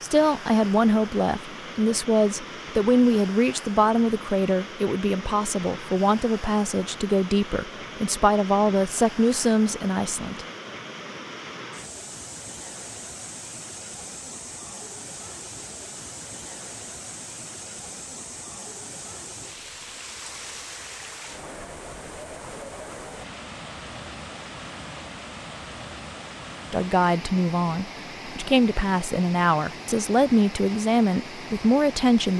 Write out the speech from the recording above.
Still, I had one hope left, and this was that when we had reached the bottom of the crater, it would be impossible, for want of a passage, to go deeper, in spite of all the Saknussemms in Iceland. Our guide to move on, which came to pass in an hour. This led me to examine with more attention